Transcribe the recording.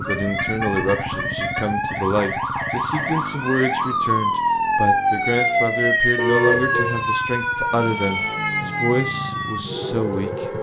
an internal eruption should come to the light, the sequence of words returned, but their grandfather appeared no longer to have the strength to utter them. His voice was so weak